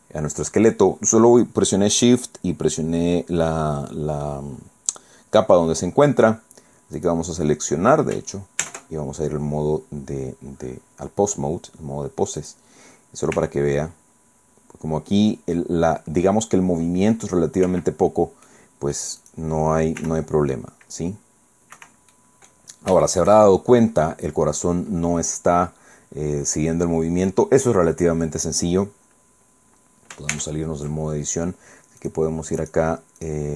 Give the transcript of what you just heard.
a nuestro esqueleto. Solo presioné Shift y presioné la capa donde se encuentra. Así que vamos a seleccionar, de hecho, y vamos a ir al modo al Pose Mode, el modo de poses, solo para que vea. Como aquí, digamos que el movimiento es relativamente poco, pues no hay problema, ¿sí? Ahora, se habrá dado cuenta, el corazón no está siguiendo el movimiento. Eso es relativamente sencillo. Podemos salirnos del modo de edición, así que podemos ir acá